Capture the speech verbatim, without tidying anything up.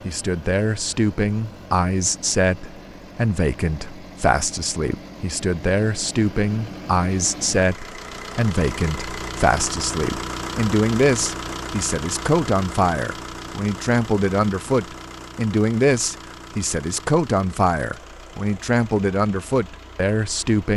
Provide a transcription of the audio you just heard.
He stood there, stooping, eyes set and vacant, fast asleep. He stood there, stooping, eyes set and vacant, fast asleep. In doing this, he set his coat on fire when he trampled it underfoot. In doing this, he set his coat on fire when he trampled it underfoot. There, stooping.